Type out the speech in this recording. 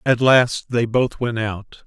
At last they both went out.